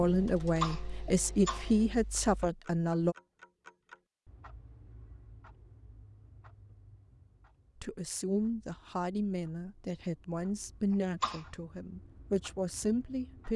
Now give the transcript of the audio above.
fallen away, as if he had suffered another to assume the hardy manner that had once been natural to him, which was simply